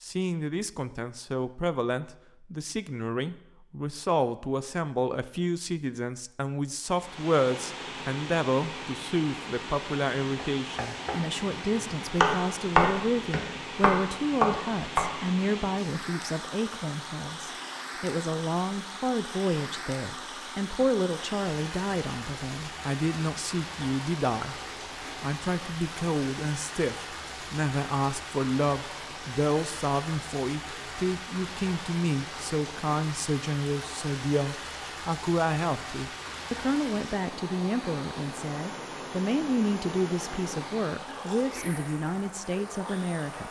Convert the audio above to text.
Seeing the discontent so prevalent, the Signory resolved to assemble a few citizens and with soft words endeavor to soothe the popular irritation. In a short distance we crossed a little river, where were 2 old huts, and nearby were heaps of acorn hulls. It was a long, hard voyage there, and poor little Charlie died on the way. I did not seek you, did I? I tried to be cold and stiff, never asked for love, though starving for it, till you came to me, so kind, so generous, so dear. How could I help it? The colonel went back to the emperor and said, "The man you need to do this piece of work lives in the United States of America.